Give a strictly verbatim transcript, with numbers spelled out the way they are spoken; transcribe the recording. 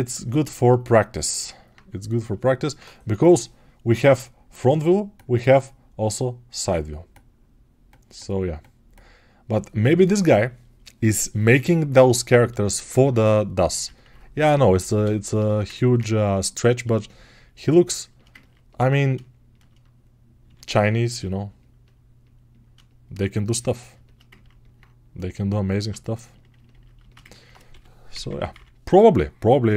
It's good for practice. It's good for practice because we have front view, we have also side view. So yeah, but maybe this guy is making those characters for the D A S. Yeah, I know it's a it's a huge uh, stretch, but he looks, I mean, Chinese, you know. They can do stuff. They can do amazing stuff. So yeah, probably, probably.